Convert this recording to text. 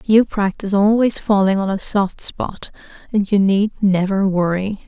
You practice always falling on a soft spot, and you need never worry.